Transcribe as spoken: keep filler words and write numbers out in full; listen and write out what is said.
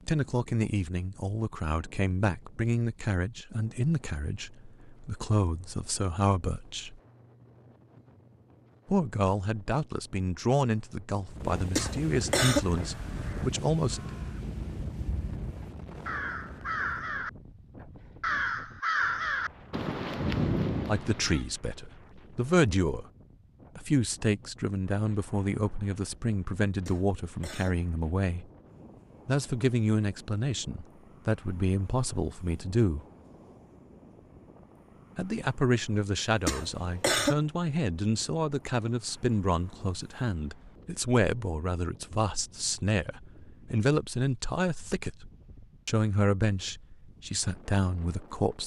Ten o'clock in the evening all the crowd came back, bringing the carriage, and in the carriage the clothes of Sir Hawerburch. Poor girl had doubtless been drawn into the gulf by the mysterious influence which almost liked the trees better, the verdure. A few stakes driven down before the opening of the spring prevented the water from carrying them away. As for giving you an explanation, that would be impossible for me to do. At the apparition of the shadows, I turned my head and saw the cavern of Spinbronn close at hand. Its web, or rather its vast snare, envelops an entire thicket. Showing her a bench, she sat down with a corpse